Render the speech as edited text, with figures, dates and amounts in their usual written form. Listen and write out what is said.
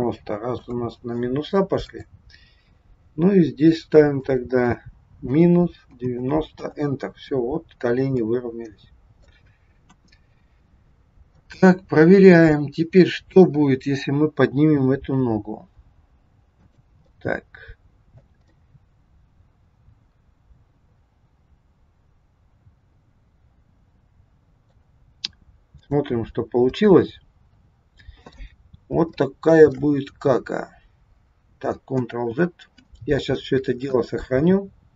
просто, раз у нас на минуса пошли. Ну и здесь ставим тогда минус 90 Enter. Все, вот колени выровнялись. Так, проверяем. Теперь что будет, если мы поднимем эту ногу? Так. Смотрим, что получилось. Вот такая будет кака. Так, Ctrl-Z. Я сейчас все это дело сохраню.